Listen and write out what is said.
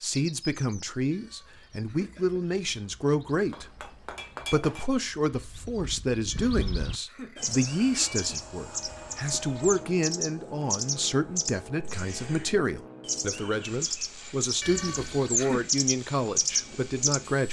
Seeds become trees, and weak little nations grow great. But the push or the force that is doing this, the yeast as it were, has to work in and on certain definite kinds of material. If the regiment was a student before the war at Union College, but did not graduate,